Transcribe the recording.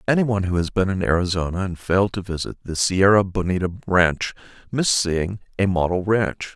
Anyone who has been in Arizona and failed to visit the Sierra Bonita Ranch missed seeing a model ranch.